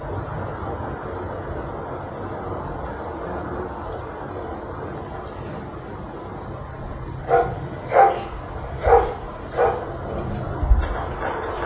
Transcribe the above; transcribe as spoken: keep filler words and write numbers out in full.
(no speech)